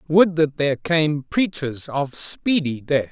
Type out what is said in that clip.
Would that there came preachers of speedy death.